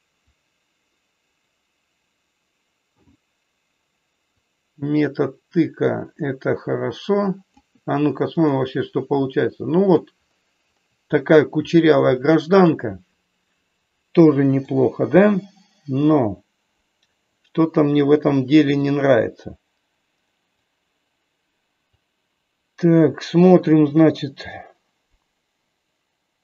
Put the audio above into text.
Метод тыка — это хорошо. А ну-ка смотрим вообще, что получается. Ну вот, такая кучерявая гражданка. Тоже неплохо, да? Но что-то мне в этом деле не нравится. Так, смотрим, значит.